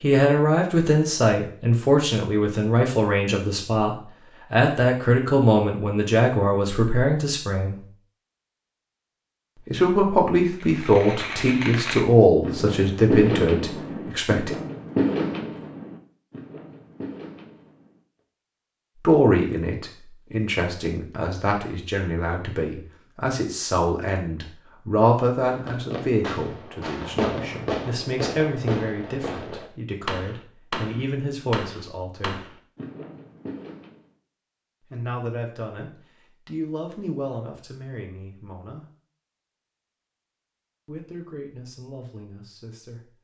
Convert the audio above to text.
He had arrived within sight, and fortunately within rifle range of the spot, at that critical moment when the jaguar was preparing to spring. It will probably be thought tedious to all such as dip into it, expecting story in it, interesting as that is generally allowed to be, as its sole end, rather than as a vehicle to the instruction. This makes everything very different, he declared, and even his voice was altered. And now that I've done it, do you love me well enough to marry me, Mona? With their greatness and loveliness, sister,